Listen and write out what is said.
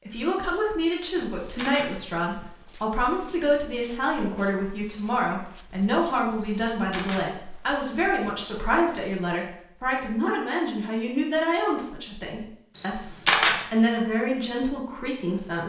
If you will come with me to Chiswick to-night, Lestrade, I'll promise to go to the Italian quarter with you to-morrow, and no harm will be done by the delay. I was very much surprised at your letter, for I could not imagine how you knew that I owned such a thing. And then a very gentle creaking sound